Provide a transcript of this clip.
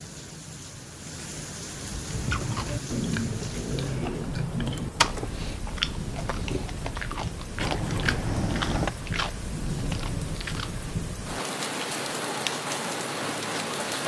(no speech)